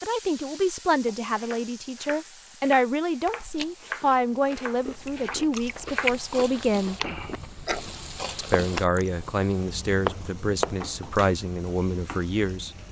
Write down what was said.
but I think it will be splendid to have a lady teacher, and I really don't see how I'm going to live through the 2 weeks before school begins. Berengaria, climbing the stairs with a briskness surprising in a woman of her years,